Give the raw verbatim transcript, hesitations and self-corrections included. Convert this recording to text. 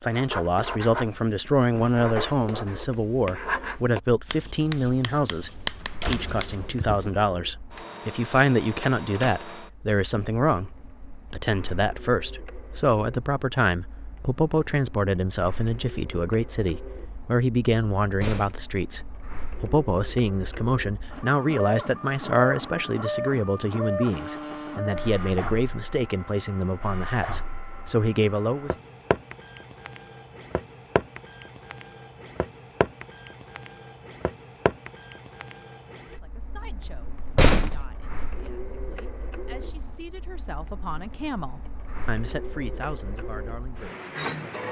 Financial loss resulting from destroying one another's homes in the Civil War would have built fifteen million houses, each costing two thousand dollars. If you find that you cannot do that, there is something wrong. Attend to that first. So, at the proper time, Popopo transported himself in a jiffy to a great city, where he began wandering about the streets. Popopo, seeing this commotion, now realized that mice are especially disagreeable to human beings, and that he had made a grave mistake in placing them upon the hats. So he gave a low whistle. Like a sideshow, Dot enthusiastically, as she seated herself upon a camel. I'm set free thousands of our darling birds.